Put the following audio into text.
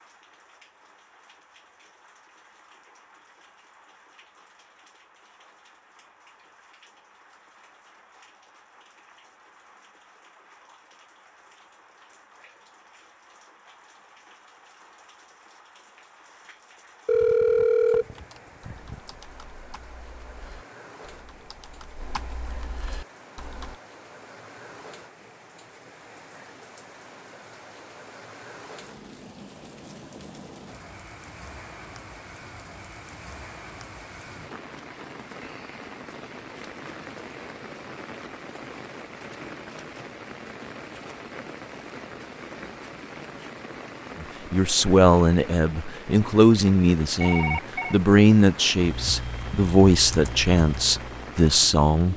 Your swell and ebb, enclosing me the same, the brain that shapes, the voice that chants this song.